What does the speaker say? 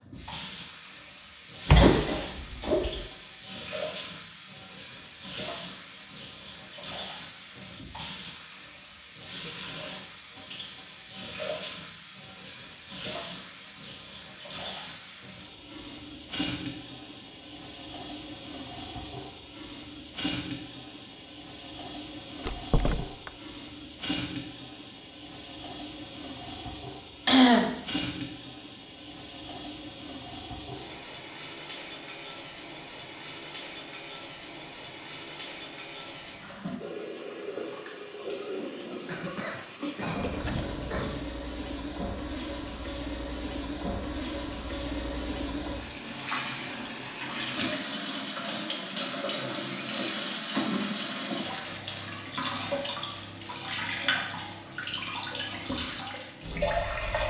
(no speech)